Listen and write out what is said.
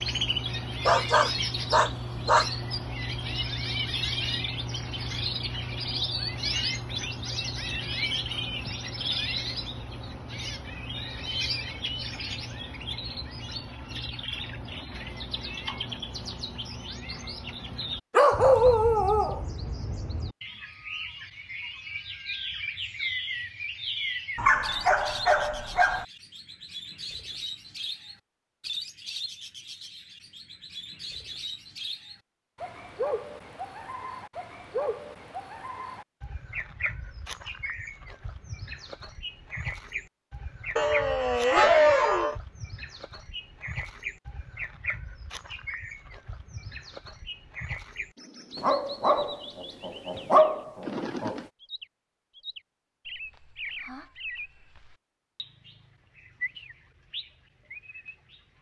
(no speech)